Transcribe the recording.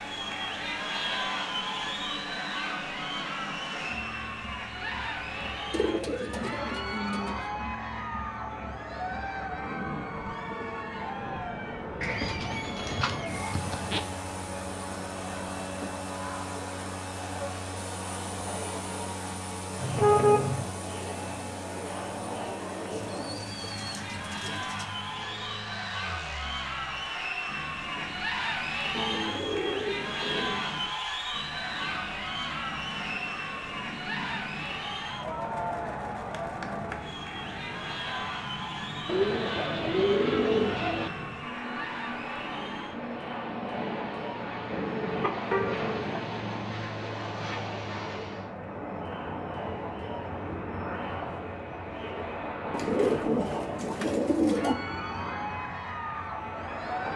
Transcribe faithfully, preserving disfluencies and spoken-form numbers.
(no speech)